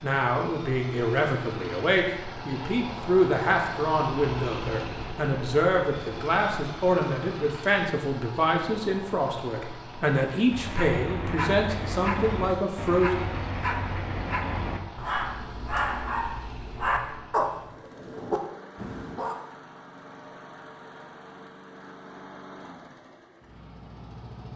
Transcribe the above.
Now, being irrevocably awake, you peep through the half drawn window curtain, and observe that the glass is ornamented with fanciful devices in frost work, and that each pane presents something like a frozen...